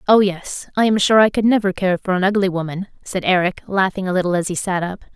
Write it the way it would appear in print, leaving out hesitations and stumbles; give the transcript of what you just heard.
"Oh yes, I am sure I could never care for an ugly woman," said Eric, laughing a little as he sat up.